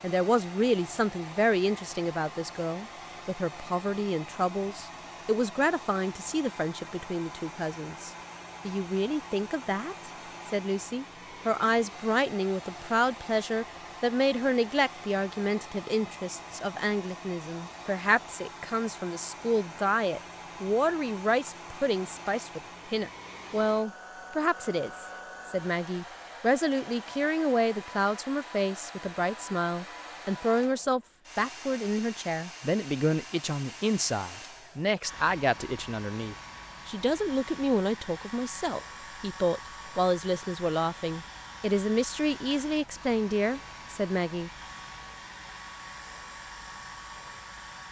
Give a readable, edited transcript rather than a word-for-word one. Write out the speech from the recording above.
And there was really something very interesting about this girl, with her poverty and troubles. It was gratifying to see the friendship between the two cousins. "Do you really think of that?" said Lucy, her eyes brightening with a proud pleasure that made her neglect the argumentative interests of Anglicanism. "Perhaps it comes from the school diet. Watery rice pudding spiced with peanut." "Well, perhaps it is," said Maggie, resolutely clearing away the clouds from her face with a bright smile and throwing herself backward in her chair. "Then it begun to itch on the inside. Next, I got to itching underneath." "She doesn't look at me when I talk of myself," he thought, while his listeners were laughing. "It is a mystery easily explained, dear," said Maggie.